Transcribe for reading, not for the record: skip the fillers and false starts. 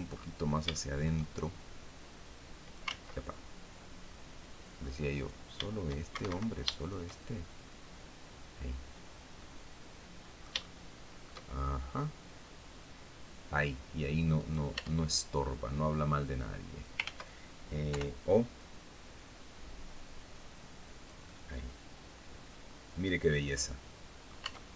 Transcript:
un poquito más hacia adentro. Epa. Decía yo, solo este, hombre, solo este. Ahí. Ajá. Ahí, y ahí no estorba, no habla mal de nadie. O ahí. Mire qué belleza.